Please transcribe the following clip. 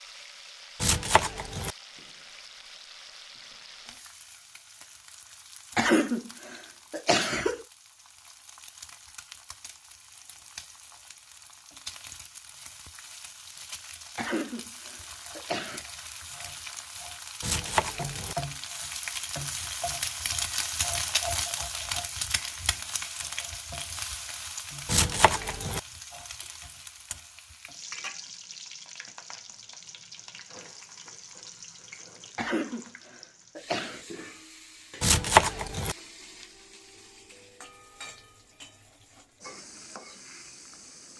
(no speech)